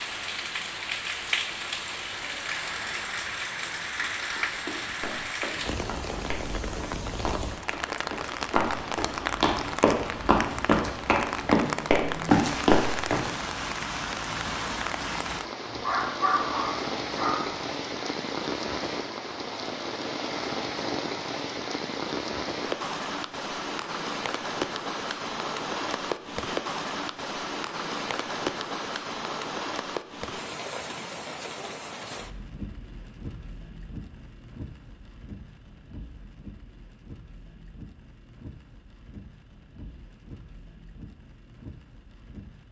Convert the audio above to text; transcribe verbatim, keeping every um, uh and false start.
(no speech)